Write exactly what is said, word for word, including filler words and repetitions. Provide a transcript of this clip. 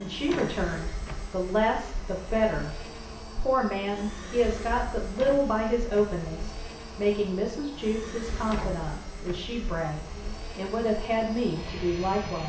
She returned, "The less, the better. Poor man, he has got but little by his openness," making Missus Jewkes his confidante, as she bragged, and would have had me to do likewise.